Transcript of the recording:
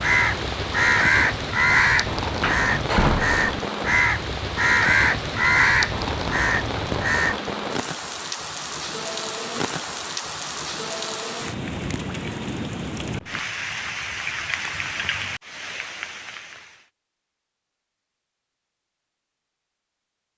(no speech)